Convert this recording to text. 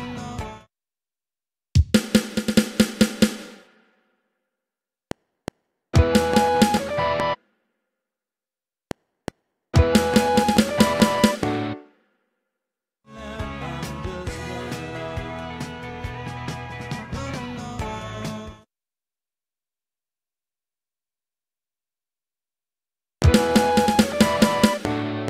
(no speech)